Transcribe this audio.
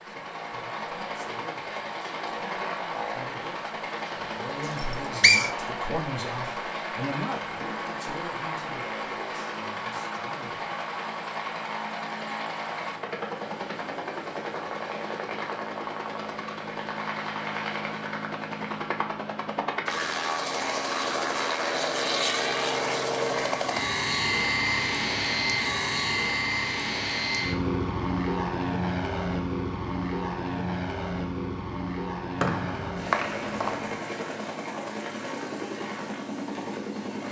One tries to knock the corners off, and another to tear into the edges of the spiral.